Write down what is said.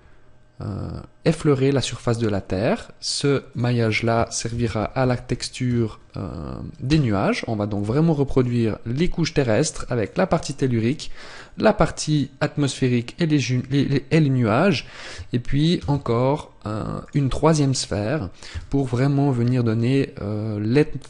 effleurer la surface de la Terre. Ce maillage-là servira à la texture des nuages. On va donc vraiment reproduire les couches terrestres avec la partie tellurique, la partie atmosphérique et les nuages, et puis encore une troisième sphère pour vraiment venir donner